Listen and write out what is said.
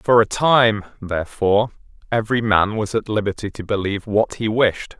For a time, therefore, every man was at liberty to believe what he wished,